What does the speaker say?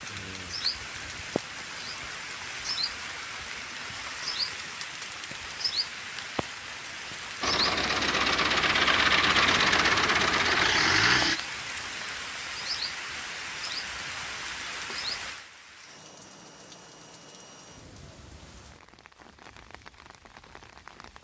(no speech)